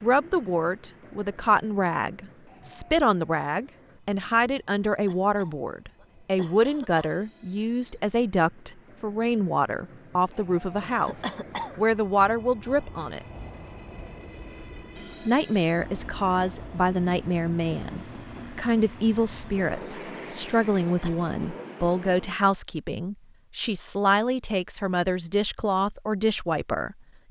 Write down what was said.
Rub the wart with a cotton rag. Spit on the rag and hide it under a water board, a wooden gutter used as a duct for rainwater off the roof of a house, where the water will drip on it. Nightmare is caused by the nightmare man, a kind of evil spirit struggling with one. Bull go to housekeeping. She slyly takes her mother's dishcloth or dish wiper.